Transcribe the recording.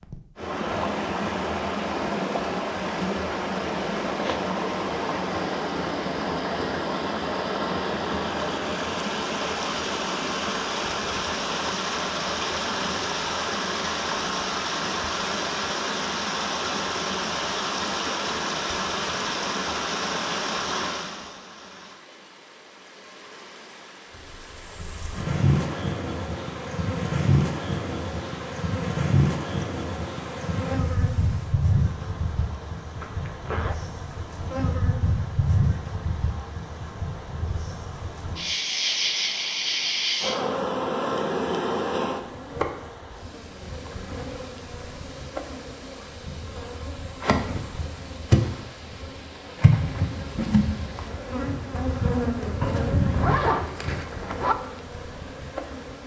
(no speech)